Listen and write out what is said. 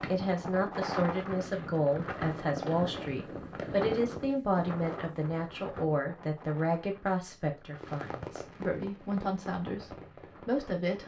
It has not the sordidness of gold, as has Wall Street, but it is the embodiment of the natural ore that the ragged prospector finds. Bertie went on Saunders. Most of it